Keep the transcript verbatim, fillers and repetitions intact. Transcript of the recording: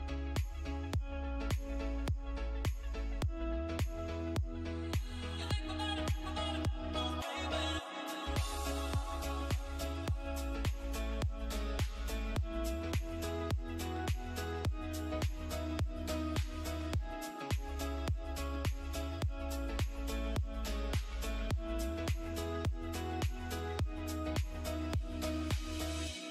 (no speech)